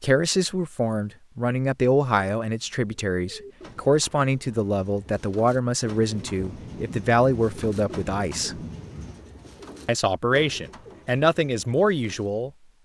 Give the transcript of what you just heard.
Terraces were formed running up the Ohio and its tributaries, corresponding to the level that the water must have risen to if the valley were filled up with ice. Ice operation, and nothing is more usual